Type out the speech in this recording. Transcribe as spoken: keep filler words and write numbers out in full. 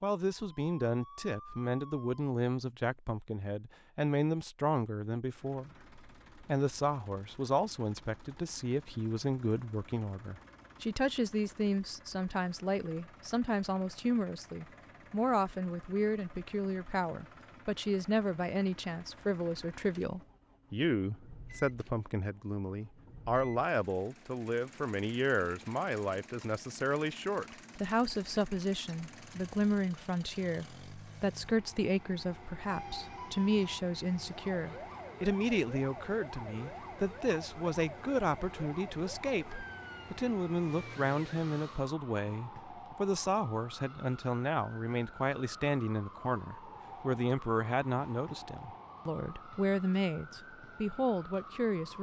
While this was being done, Tip mended the wooden limbs of Jack Pumpkinhead and made them stronger than before. And the Sawhorse was also inspected to see if he was in good working order. She touches these themes sometimes lightly, sometimes almost humorously, more often with weird and peculiar power, but she is never by any chance frivolous or trivial. "You," said the Pumpkinhead gloomily, "are liable to live for many years. My life is necessarily short." The house of supposition, the glimmering frontier, that skirts the acres of perhaps, to me shows insecure. It immediately occurred to me that this was a good opportunity to escape. The Tin Woodman looked round him in a puzzled way, for the Sawhorse had until now remained quietly standing in a corner, where the Emperor had not noticed him. "Lord, where are the maids? Behold, what curious